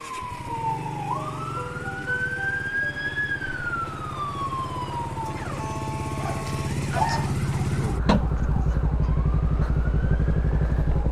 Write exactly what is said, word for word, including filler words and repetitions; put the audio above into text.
(no speech)